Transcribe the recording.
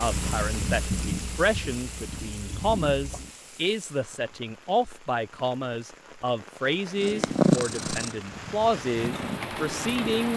of parenthetic expressions between commas is the setting off by commas of phrases or dependent clauses preceding